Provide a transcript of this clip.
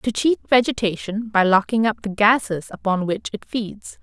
to cheat vegetation by locking up the gases upon which it feeds.